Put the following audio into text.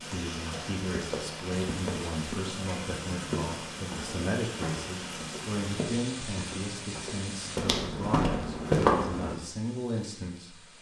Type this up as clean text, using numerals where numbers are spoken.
to either explain either one personal technique law of the Semitic races, or within pantheistic sense of the Brahmins, there is not a single instance